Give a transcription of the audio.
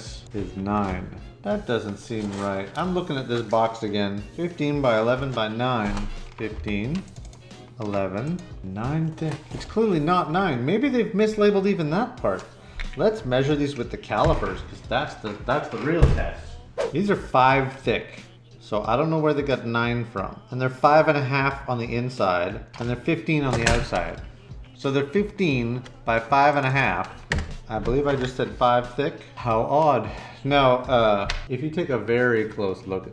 is 9. That doesn't seem right. I'm looking at this box again. 15 by 11 by 9. 15, 11, 9 thick. It's clearly not 9. Maybe they've mislabeled even that part. Let's measure these with the calipers, because that's the real test. These are 5 thick. So I don't know where they got 9 from. And they're 5.5 on the inside, and they're 15 on the outside. So they're 15 by 5.5. I believe I just said 5 thick. How odd. Now, if you take a very close look at